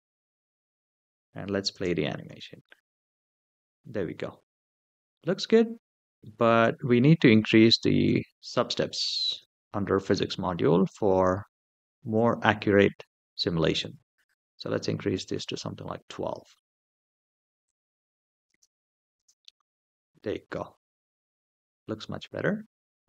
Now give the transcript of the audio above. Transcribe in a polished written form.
And let's play the animation. There we go. Looks good, but we need to increase the substeps under physics module for more accurate simulation. So let's increase this to something like 12. There you go. Looks much better.